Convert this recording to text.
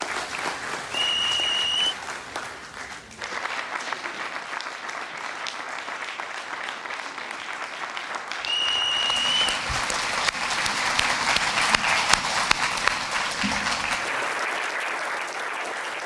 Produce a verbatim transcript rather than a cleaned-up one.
(no speech)